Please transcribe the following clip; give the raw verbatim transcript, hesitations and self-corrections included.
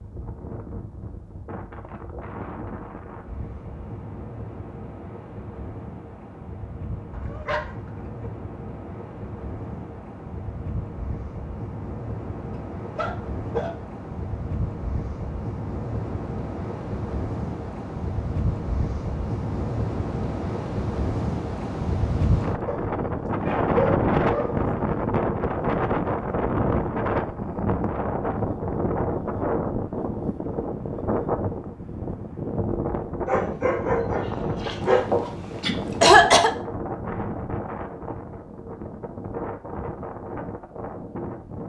(no speech)